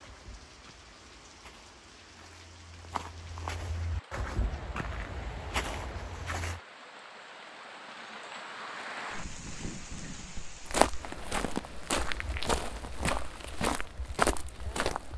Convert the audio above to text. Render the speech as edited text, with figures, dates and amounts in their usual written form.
(no speech)